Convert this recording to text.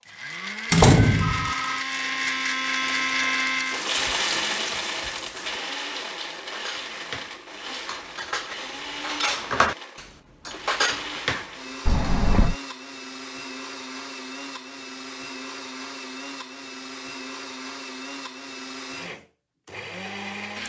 (no speech)